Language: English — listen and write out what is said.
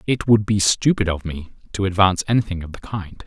It would be stupid of me to advance anything of the kind.